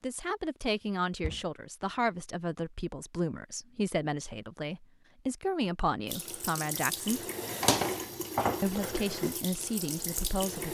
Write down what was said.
This habit of taking onto your shoulders the harvest of other people's bloomers, he said meditatively, is growing upon you, Comrade Jackson. No hesitation in acceding to the proposal